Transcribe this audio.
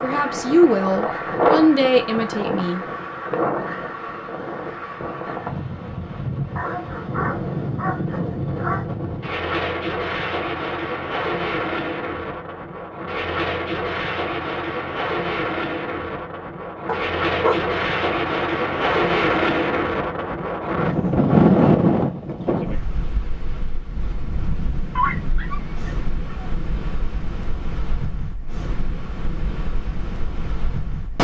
Perhaps you will one day imitate me.